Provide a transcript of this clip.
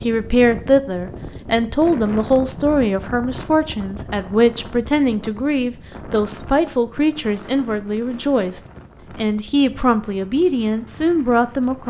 He repaired thither, and told them the whole story of her misfortunes, at which, pretending to grieve, those spiteful creatures inwardly rejoiced; and he, promptly obedient, soon brought them across.